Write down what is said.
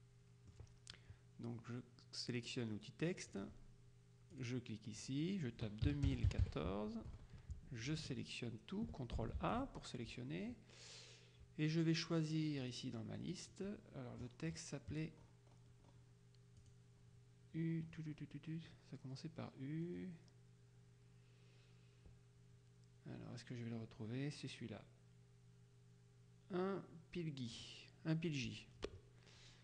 Donc je sélectionne l'outil texte, je clique ici, je tape 2014, je sélectionne tout, CTRL A pour sélectionner, et je vais choisir ici dans ma liste. Alors le texte s'appelait ça commençait par U. Alors est-ce que je vais le retrouver? C'est celui-là. Un pilgi.